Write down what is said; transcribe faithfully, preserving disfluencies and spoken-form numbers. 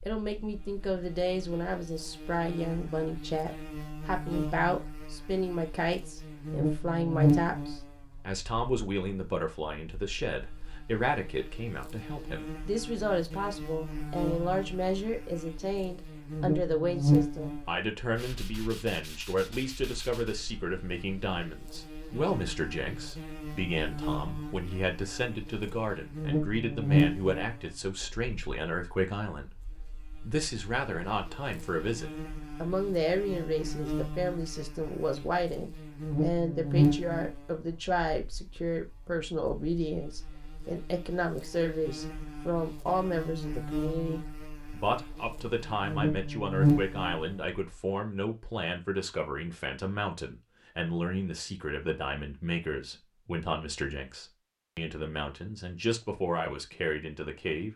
It'll make me think of the days when I was a spry young bunny chap, hopping about, spinning my kites, and flying my tops. As Tom was wheeling the butterfly into the shed, Eradicate came out to help him. This result is possible, and in large measure is attained under the wave system. I determined to be revenged, or at least to discover the secret of making diamonds. Well, Mister Jenks, began Tom, when he had descended to the garden and greeted the man who had acted so strangely on Earthquake Island. This is rather an odd time for a visit. Among the Aryan races, the family system was widened, and the patriarch of the tribe secured personal obedience and economic service from all members of the community. But up to the time I met you on Earthquake Island, I could form no plan for discovering Phantom Mountain and learning the secret of the diamond makers, went on Mister Jenks. Into the mountains, and just before I was carried into the cave,